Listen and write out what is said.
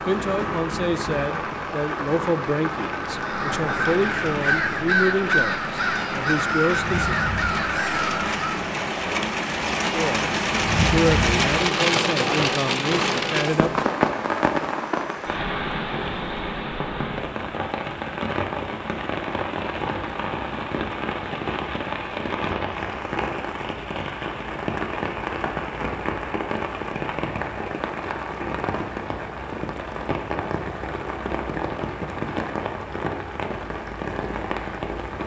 Quinton Ponce said that lophobranchians, which have fully formed free-moving jaws, and whose gills consist accurately, having Ponce in combination added up